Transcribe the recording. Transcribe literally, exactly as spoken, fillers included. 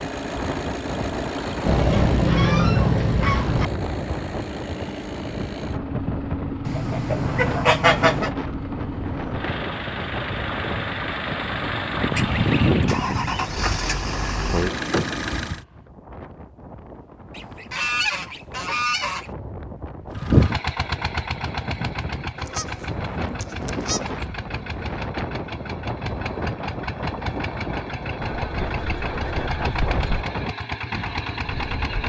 (no speech)